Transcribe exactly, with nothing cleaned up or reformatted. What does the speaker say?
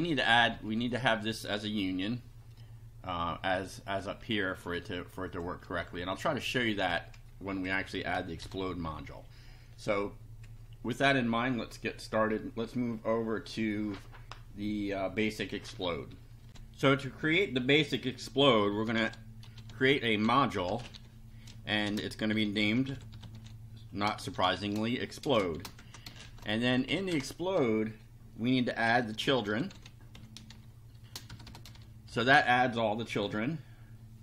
We need to add, we need to have this as a union, uh, as as up here for it to for it to work correctly. And I'll try to show you that when we actually add the explode module. So with that in mind, let's get started. Let's move over to the uh, basic explode. So to create the basic explode, we're going to create a module, and it's going to be named, not surprisingly, explode. And then in the explode, we need to add the children. So that adds all the children.